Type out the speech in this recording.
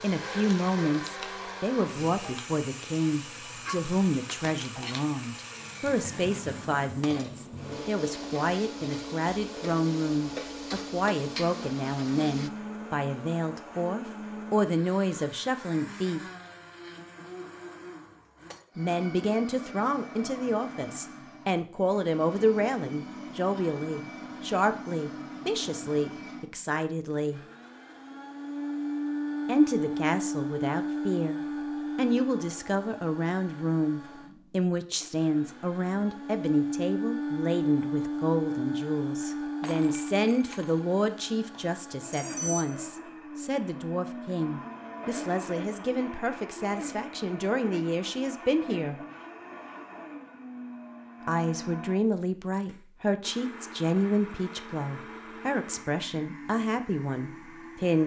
In a few moments, they were brought before the king, to whom the treasure belonged. For a space of 5 minutes, there was quiet in the crowded throne room, a quiet broken now and then by a veiled cough or the noise of shuffling feet. Men began to throng into the office and call at him over the railing, jovially, sharply, viciously, excitedly. Enter the castle without fear, and you will discover a round room in which stands a round ebony table laden with gold and jewels. Then send for the Lord Chief Justice at once, said the Dwarf King. Miss Leslie has given perfect satisfaction during the year she has been here. Eyes were dreamily bright, her cheeks genuine peach blow, her expression a happy one, pinned